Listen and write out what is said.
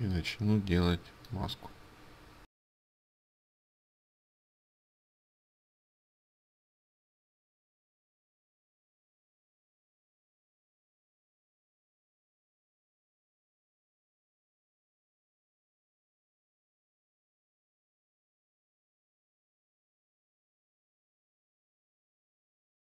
И начну делать маску.